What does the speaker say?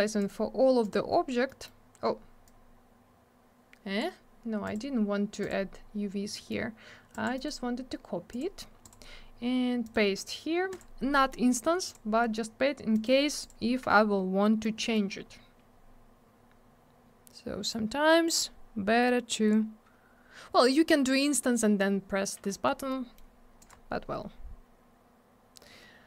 And for all of the object, no, I didn't want to add UVs here. I just wanted to copy it and paste here, not instance, but just paste in case if I will want to change it. So sometimes better to, well, you can do instance and then press this button, but well,